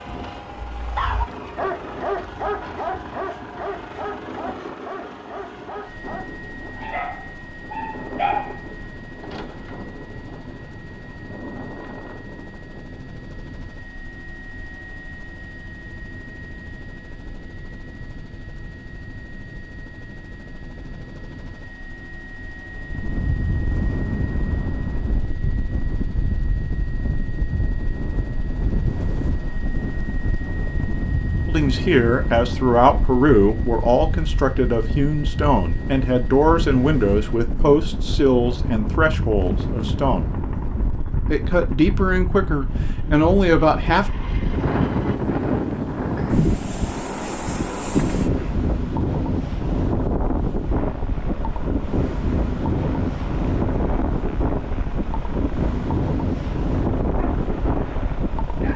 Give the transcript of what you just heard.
Buildings here, as throughout Peru, were all constructed of hewn stone, and had doors and windows with posts, sills, and thresholds of stone. It cut deeper and quicker, and only about half